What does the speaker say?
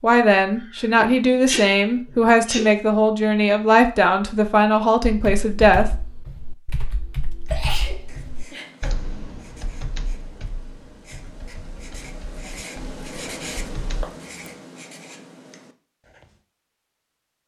Why then should not he do the same, who has to make the whole journey of life down to the final halting place of death?